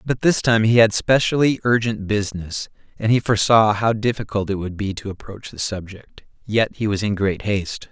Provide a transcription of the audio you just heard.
But this time he had specially urgent business, and he foresaw how difficult it would be to approach the subject. Yet he was in great haste.